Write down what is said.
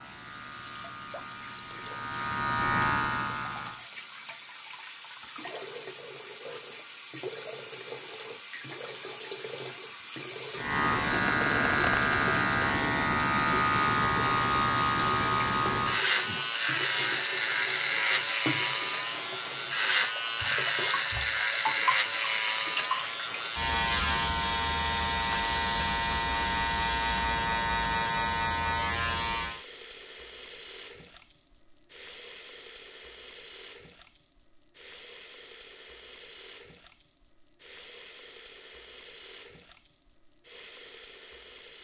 (no speech)